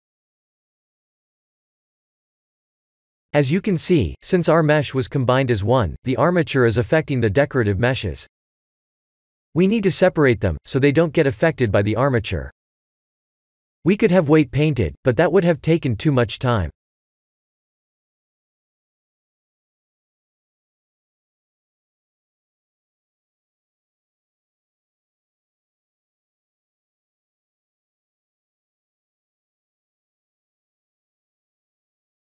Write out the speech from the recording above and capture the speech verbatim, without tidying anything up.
As you can see, since our mesh was combined as one, the armature is affecting the decorative meshes. We need to separate them, so they don't get affected by the armature. We could have weight painted, but that would have taken too much time.